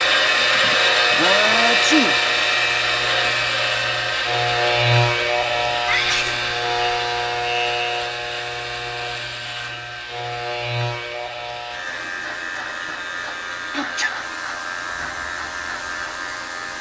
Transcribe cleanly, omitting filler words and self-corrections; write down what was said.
(no speech)